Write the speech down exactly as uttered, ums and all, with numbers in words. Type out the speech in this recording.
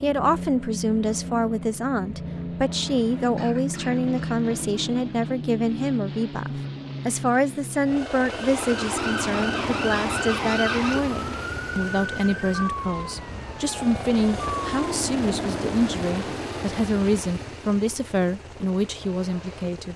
He had often presumed as far with his aunt, but she, though always turning the conversation, had never given him a rebuff. As far as the sunburnt visage is concerned, the blast does that every morning. Without any present cause. Just from feeling how serious was the injury that had arisen from this affair in which he was implicated.